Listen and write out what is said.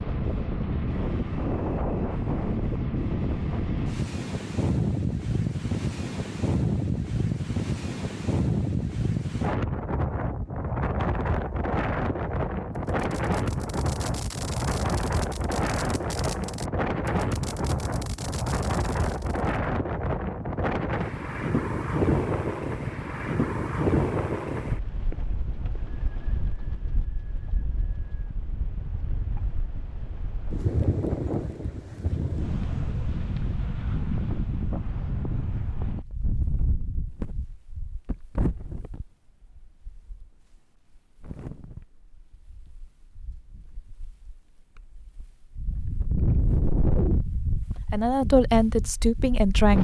Another tool ended stooping and trying